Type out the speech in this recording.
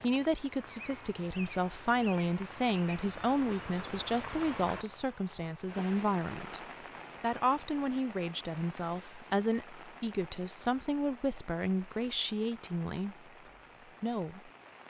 He knew that he could sophisticate himself finally into saying that his own weakness was just the result of circumstances and environment. That often when he raged at himself, as an egotist, something would whisper ingratiatingly, "No,